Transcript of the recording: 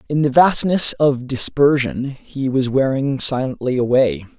In the vastness of dispersion, he was wearing silently away.